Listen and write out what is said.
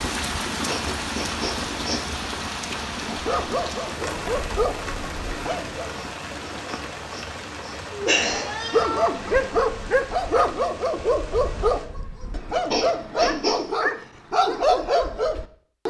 (no speech)